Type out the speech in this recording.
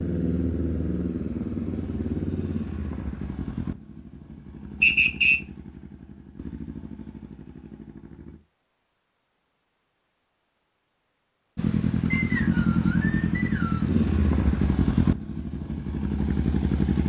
(no speech)